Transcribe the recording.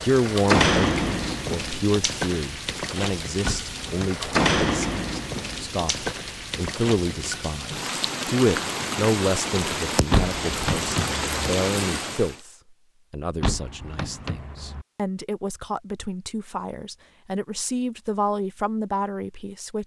Pure warmth or pure fury cannot exist only themselves, scoffed, and thoroughly despised. To it, no less than to the fanatical person, they are only filth, and other such nice things. And it was caught between two fires, and it received the volley from the battery piece, which,